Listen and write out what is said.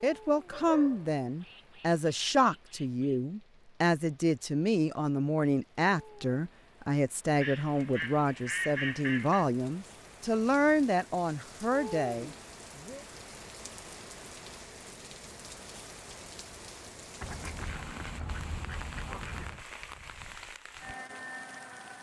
It will come then as a shock to you, as it did to me on the morning after I had staggered home with Roger's 17 volumes, to learn that on her day,